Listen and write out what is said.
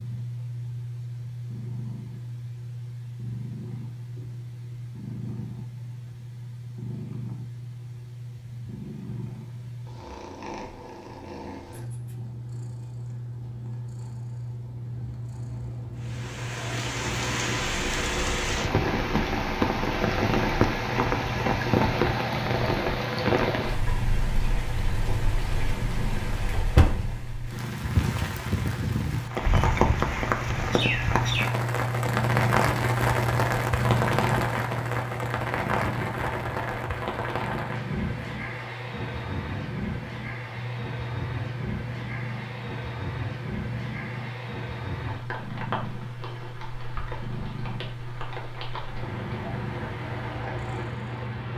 (no speech)